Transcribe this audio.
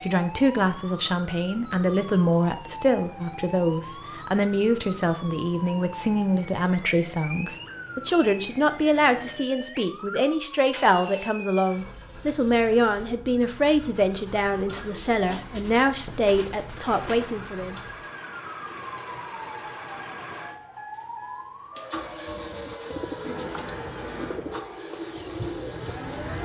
She drank 2 glasses of champagne and a little more still after those, and amused herself in the evening with singing little amatory songs. The children should not be allowed to see and speak with any stray fowl that comes along. Little Marianne had been afraid to venture down into the cellar, and now stayed at the top waiting for them.